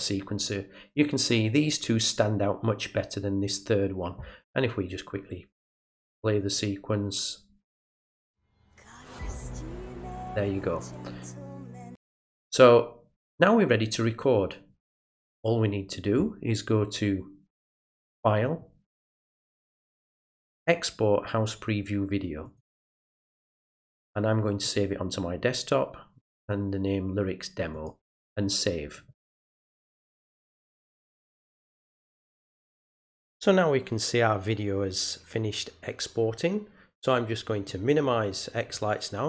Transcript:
sequencer, you can see these two stand out much better than this third one. And if we just quickly play the sequence, there you go. So now we're ready to record. All we need to do is go to File, Export House Preview Video, and I'm going to save it onto my desktop and the name Lyrics Demo, and save. So now we can see our video is finished exporting. So I'm just going to minimize X-Lights now